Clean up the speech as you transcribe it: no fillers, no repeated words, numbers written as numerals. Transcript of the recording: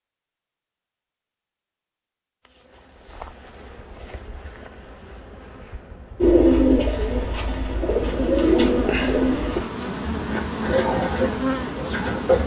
(no speech)